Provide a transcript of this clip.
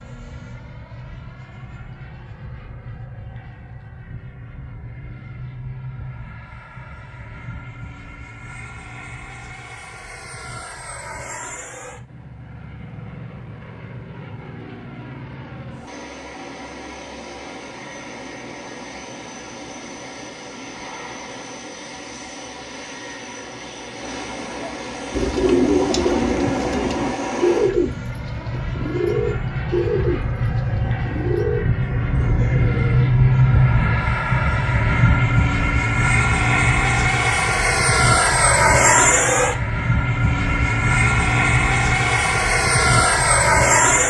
(no speech)